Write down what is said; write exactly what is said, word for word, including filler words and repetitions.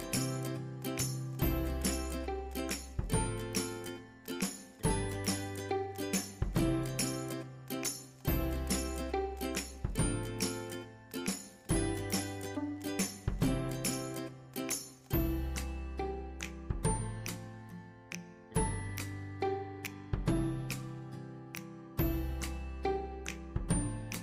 (no speech)